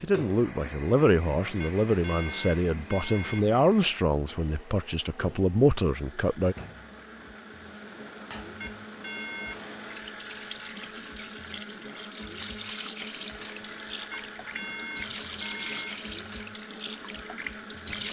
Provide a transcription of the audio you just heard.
He didn't look like a livery horse, and the liveryman said he had bought him from the Armstrongs when they purchased a couple of motors and cut down.